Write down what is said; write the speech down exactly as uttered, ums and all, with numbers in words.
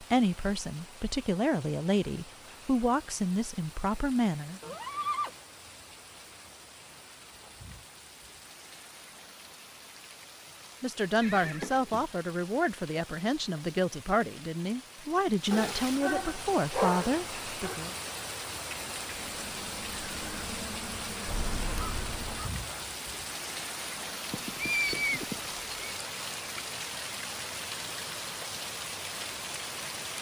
Any person, particularly a lady, who walks in this improper manner Mister Dunbar himself offered a reward for the apprehension of the guilty party, didn't he? Why did you not tell me of it before, Father?